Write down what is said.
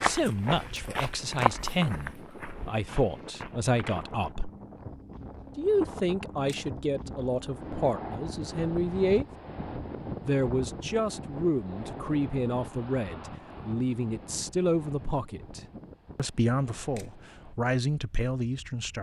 So much for exercise 10, I thought as I got up. Do you think I should get a lot of partners as Henry VIII? There was just room to creep in off the red, leaving it still over the pocket. Beyond the full, rising to pale the eastern star.